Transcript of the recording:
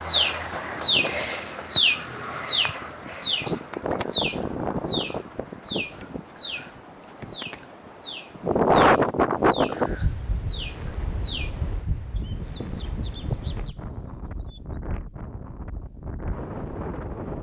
(no speech)